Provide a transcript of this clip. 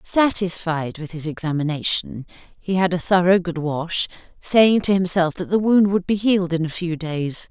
Satisfied with his examination, he had a thorough good wash, saying to himself that the wound would be healed in a few days.